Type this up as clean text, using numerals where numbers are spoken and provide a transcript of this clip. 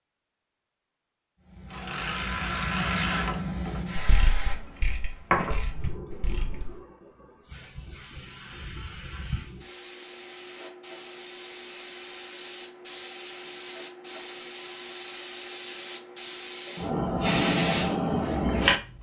(no speech)